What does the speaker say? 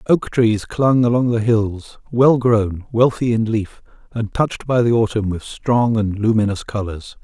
Oak trees clung along the hills, well-grown, wealthy in leaf, and touched by the autumn with strong and luminous colours.